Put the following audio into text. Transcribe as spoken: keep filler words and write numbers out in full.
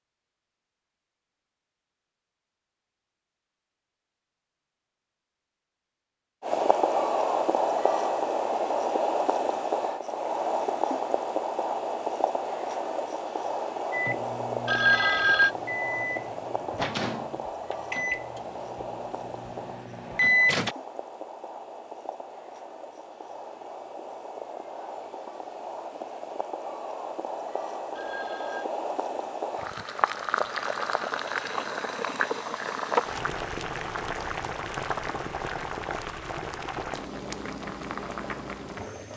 (no speech)